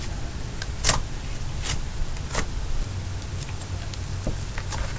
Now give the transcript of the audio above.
(no speech)